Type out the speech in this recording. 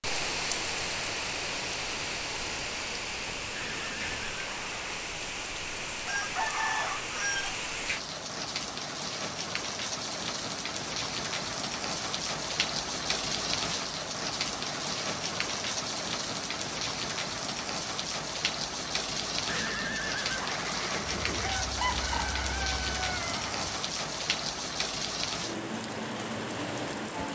(no speech)